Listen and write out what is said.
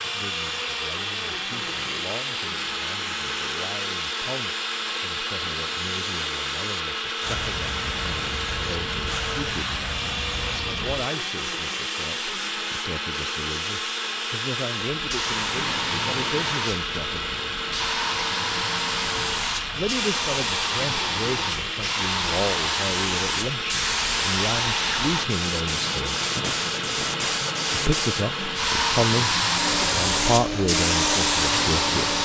Goodman writing and teaching alongside advantages of Riley and Tony in setting up Navy and another successful those who teach it. But what I say, Mr. Shepherd, Mr. Ranger, is that I'm going to be convinced that it isn't intrepid. When he discovered the French breaking the submarine walls while we were at lunch and ran shrieking down the stairs, he picked it up, turned me, and part way down the course of the staircase.